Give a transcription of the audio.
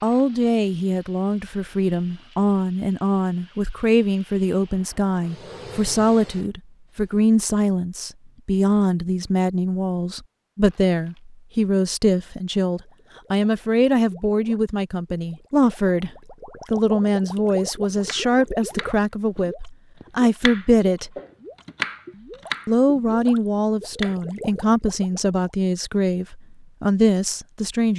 All day he had longed for freedom, on, with craving for the open sky, for solitude, for green silence, beyond these maddening walls. But there, he rose stiff and chilled. "I am afraid I have bored you with my company." "Lawford," the little man's voice was as sharp as the crack of a whip, "I forbid it." Low rotting wall of stone encompassing Sabathier's grave. On this, the stranger